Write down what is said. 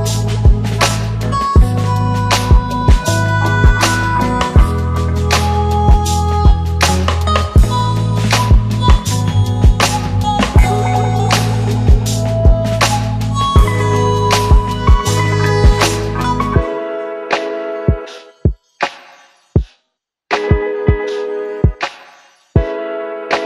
(no speech)